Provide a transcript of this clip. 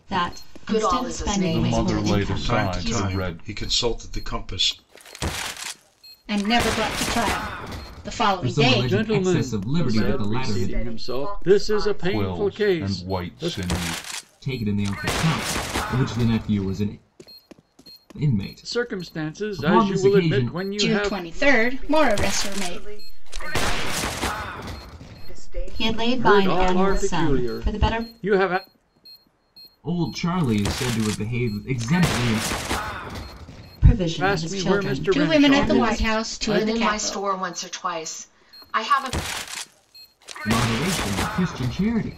that instead spending his mother laid aside her red. He consulted the compass and never brought to trial. The following day, gentlemen, of liberty with the latter himself. This is a painful case. And white sinew. Take it in the uncle's house, in which the nephew was an inmate. Circumstances, upon as you will admit, when you June 23rd, more arrests were made. He had laid by an animal's son for the better. You have Old Charlie is said to have behaved with exemplary provision of his children. 2 women at the White House, 2 in the Capitol. My store once or twice. I have a moderation of Christian charity.